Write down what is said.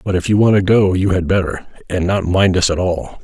But if you want to go, you had better, and not mind us at all.